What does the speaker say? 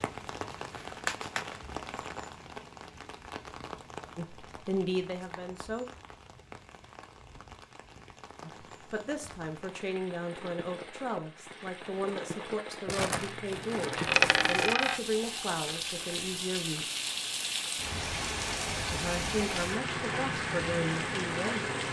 Indeed, they have been so. But this time for chaining down to an oak trellis, like the one that supports the row of bouquet doors, in order to bring the flowers within easier reach. But I think I'm much the best for doing the free way.